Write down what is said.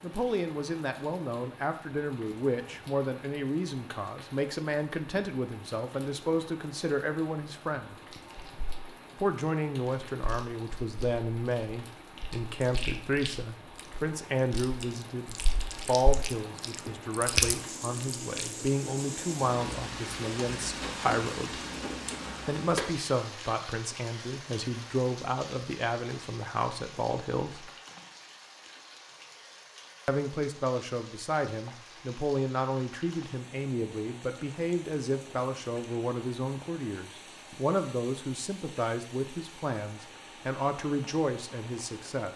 Napoleon was in that well-known after-dinner mood which, more than any reasoned cause, makes a man contented with himself and disposed to consider everyone his friend. Before joining the Western Army, which was then, in May, encamped at Drissa, Prince Andrew visited Bald Hills, which was directly on his way, being only 2 miles off the Smolensk highroad. Then it must be so, thought Prince Andrew, as he drove out of the avenue from the house at Bald Hills. Having placed Balashov beside him, Napoleon not only treated him amiably, but behaved as if Balashov were one of his own courtiers, one of those who sympathized with his plans and ought to rejoice at his success.